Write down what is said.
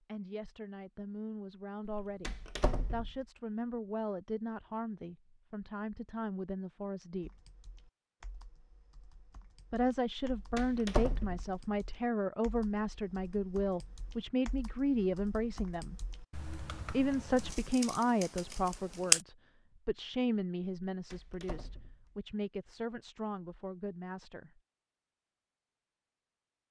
And yesternight the moon was round already. Thou shouldst remember well it did not harm thee, from time to time within the forest deep. But as I should have burned and baked myself, my terror overmastered my good will, which made me greedy of embracing them. Even such became I at those proffered words, but shame in me his menaces produced, which maketh servant strong before good master.